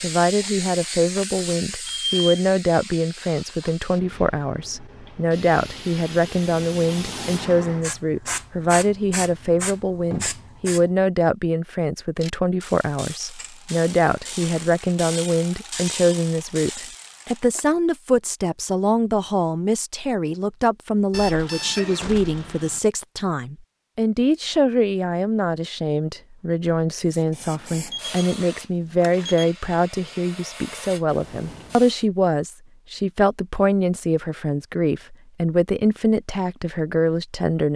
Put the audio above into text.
Provided he had a favorable wind, he would no doubt be in France within 24 hours. No doubt he had reckoned on the wind and chosen this route. Provided he had a favorable wind, he would no doubt be in France within 24 hours. No doubt he had reckoned on the wind and chosen this route. At the sound of footsteps along the hall, Miss Terry looked up from the letter which she was reading for the 6th time. "Indeed, chérie, I am not ashamed," rejoined Suzanne softly, "and it makes me very, very proud to hear you speak so well of him." Although she was, she felt the poignancy of her friend's grief, and with the infinite tact of her girlish tenderness,